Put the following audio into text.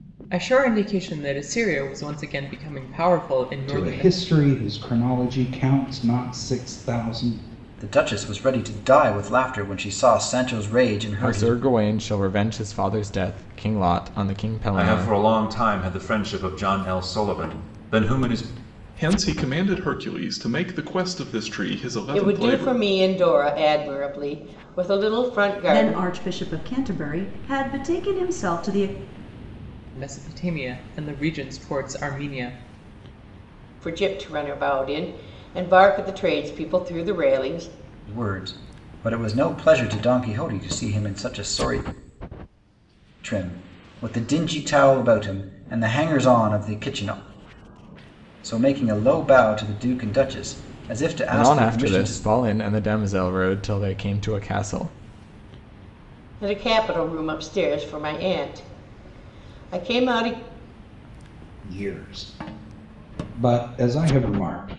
A sure indication that Assyria was once again becoming powerful in northern... To a history whose chronology counts not 6,000. The Duchess was ready to die with laughter when she saw Sancho's rage and heard... Sir Gawain shall revenge his father's death, King Lot, on the King Pellinore. I have for a long time had the friendship of John L. Sullivan. Then whom in his... Hence he commanded Hercules to make the quest of this tree his 11th labor. It would do for me and Dora admirably, with a little front garden. Then Archbishop of Canterbury had betaken himself to the... Mesopotamia and the regions towards Armenia. For Jip to run about in, and bark at the tradespeople through the railings. Words. But it was no pleasure to Don Quixote to see him in such a sorry trim, with the dingy towel about him, and the hangers-on of the kitchen. So making a low bow to the Duke and Duchess, as if to ask for permission. And on after this, Balin and the damosel rode till they came to a castle. And a capital room upstairs for my aunt. I came out years. But as I have remarked,